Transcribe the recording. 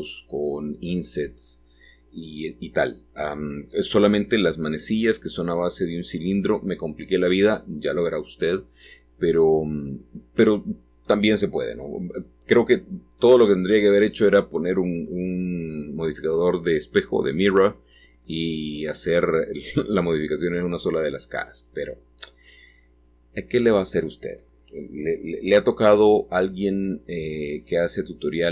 con insets y tal. Solamente las manecillas que son a base de un cilindro, me compliqué la vida, ya lo verá usted, pero también se puede, ¿no? Creo que todo lo que tendría que haber hecho era poner un modificador de espejo, de mirror, y hacer la modificación en una sola de las caras. Pero ¿qué le va a hacer usted? Le ha tocado alguien que hace tutoriales